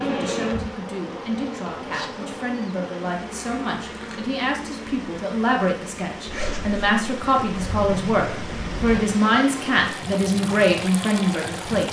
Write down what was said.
to show what he could do, and did draw a cat, which Frendenberger liked so much that he asked his pupil to elaborate the sketch, and the master copied the scholar's work, for it is Mein's cat that is engraved in Frendenberger's plate.